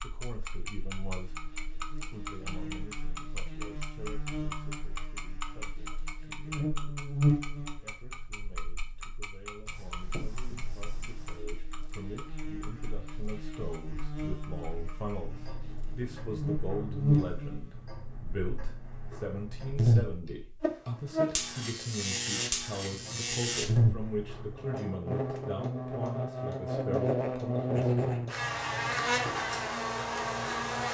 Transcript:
The chorus even was frequently among everything, but was directly specific to the subject. Efforts were made to prevail upon every part of the parish to permit the introduction of stoves with long funnels. This was the Golden Legend, built 1770, opposite to the singing seat towered the pulpit, from which the clergyman looked down upon us like a sparrow.